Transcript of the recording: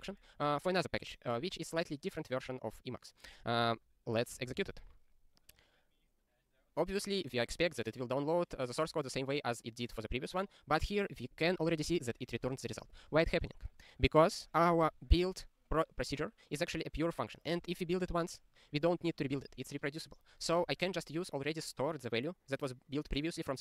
for another package, which is slightly different version of Emacs. Let's execute it. Obviously, we expect that it will download the source code the same way as it did for the previous one, but here we can already see that it returns the result. Why it's happening? Because our build procedure is actually a pure function, and if we build it once, we don't need to rebuild it. It's reproducible. So I can just use already stored the value that was built previously from